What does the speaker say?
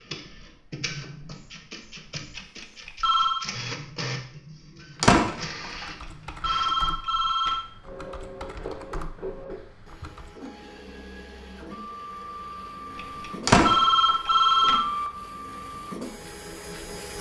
(no speech)